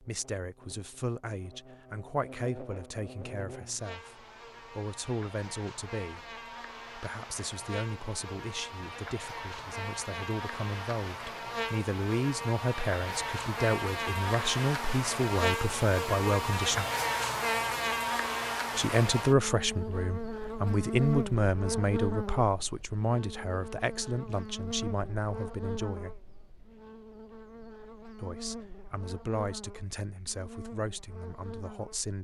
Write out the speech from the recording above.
Miss Derrick was of full age and quite capable of taking care of herself, or at all events ought to be. Perhaps this was the only possible issue of the difficulties in which they had all become involved. Neither Louise nor her parents could be dealt with in the rational, peaceful way preferred by well-conditioned. She entered the refreshment room, and with inward murmurs made a repast which reminded her of the excellent luncheon she might now have been enjoying. Joyce, and was obliged to content himself with roasting them under the hot cinders.